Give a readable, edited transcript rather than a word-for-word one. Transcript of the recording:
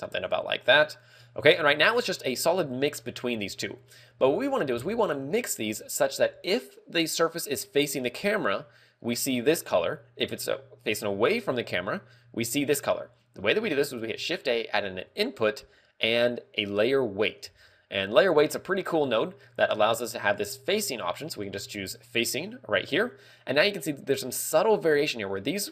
something about like that. Okay, and right now it's just a solid mix between these two. But what we want to do is we want to mix these such that if the surface is facing the camera, we see this color. If it's facing away from the camera, we see this color. The way that we do this is we hit Shift A, add an input, and a layer weight. And layer weight's a pretty cool node that allows us to have this facing option. So we can just choose facing right here. And now you can see that there's some subtle variation here where these